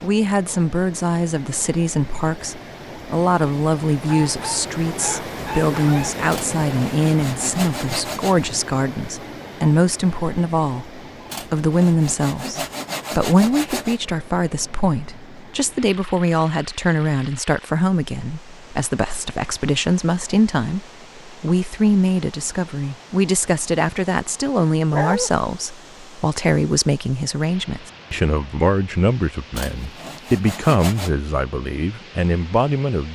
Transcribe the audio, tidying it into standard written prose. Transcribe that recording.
We had some bird's eyes of the cities and parks, a lot of lovely views of streets, buildings, outside and in, and some of those gorgeous gardens, and most important of all, of the women themselves. But when we had reached our farthest point, just the day before we all had to turn around and start for home again, as the best of expeditions must in time, we three made a discovery. We discussed it after that, still only among ourselves, while Terry was making his arrangements. Of large numbers of men. It becomes, as I believe, an embodiment of